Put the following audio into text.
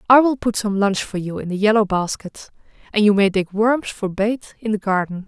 I will put some lunch for you in the yellow basket, and you may dig worms for bait in the garden.